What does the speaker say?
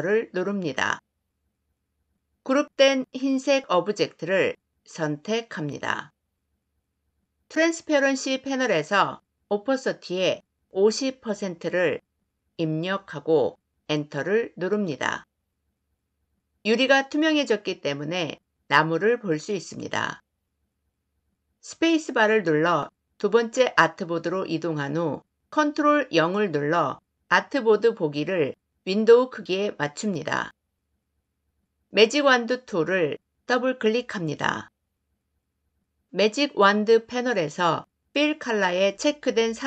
를 누릅니다. 그룹된 흰색 오브젝트를 선택합니다. 트랜스페런시 패널에서 오퍼서티의 50%를 입력하고 엔터를 누릅니다. 유리가 투명해졌기 때문에 나무를 볼 수 있습니다. 스페이스바를 눌러 두 번째 아트보드로 이동한 후 컨트롤 0을 눌러 아트보드 보기를 윈도우 크기에 맞춥니다. 매직 완드 툴을 더블 클릭합니다. 매직 완드 패널에서 필 컬러에 체크된